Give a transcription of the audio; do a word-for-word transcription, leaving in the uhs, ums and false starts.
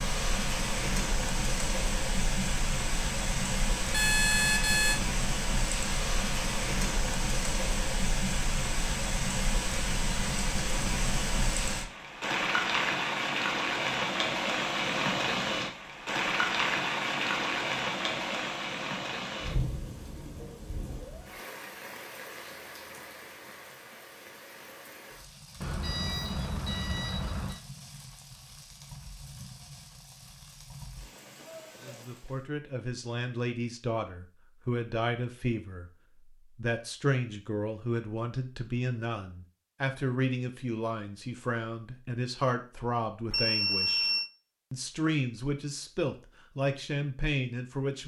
The portrait of his landlady's daughter, who had died of fever, that strange girl who had wanted to be a nun. After reading a few lines, he frowned, and his heart throbbed with anguish. Streams which is spilt like champagne, and for which